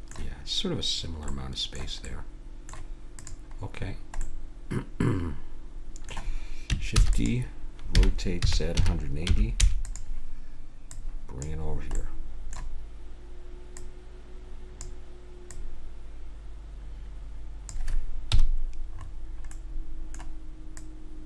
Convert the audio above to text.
Yeah, sort of a similar amount of space there. Okay. Shift D, rotate set 180. Bring it over here.